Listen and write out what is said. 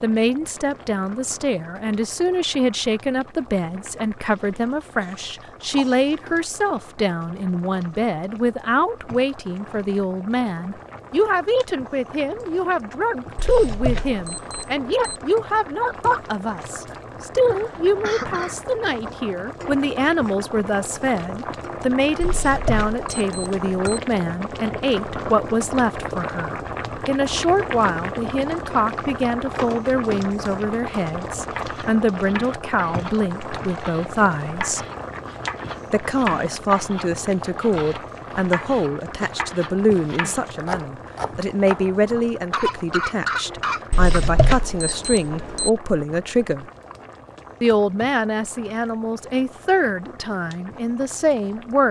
The maiden stepped down the stair, and as soon as she had shaken up the beds and covered them afresh, she laid herself down in one bed without waiting for the old man. "You have eaten with him, you have drunk too with him, and yet you have not thought of us. Still, you may pass the night here." When the animals were thus fed, the maiden sat down at table with the old man and ate what was left for her. In a short while, the hen and cock began to fold their wings over their heads, and the brindled cow blinked with both eyes. The car is fastened to the centre cord, and the whole attached to the balloon in such a manner that it may be readily and quickly detached, either by cutting a string or pulling a trigger. The old man asked the animals a third time in the same words.